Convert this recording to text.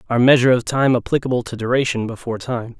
our measure of time applicable to duration before time.